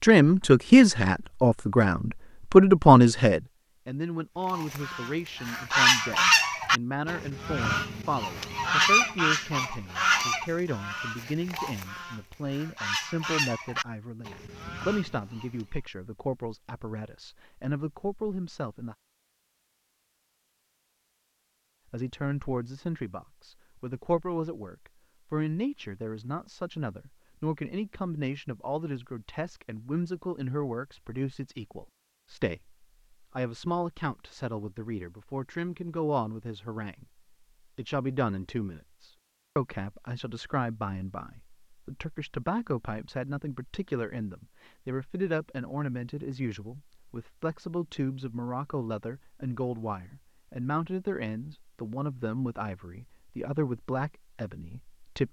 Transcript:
Trim took his hat off the ground, put it upon his head, and then went on with his oration upon death, in manner and form following. The first year's campaign was carried on from beginning to end in the plain and simple method I've related. Let me stop and give you a picture of the corporal's apparatus, and of the corporal himself as he turned towards the sentry box, where the corporal was at work. For in nature there is not such another, nor can any combination of all that is grotesque and whimsical in her works produce its equal. Stay. I have a small account to settle with the reader before Trim can go on with his harangue. It shall be done in 2 minutes. The cap I shall describe by and by. The Turkish tobacco pipes had nothing particular in them. They were fitted up and ornamented as usual, with flexible tubes of Morocco leather and gold wire, and mounted at their ends, the one of them with ivory, the other with black ebony,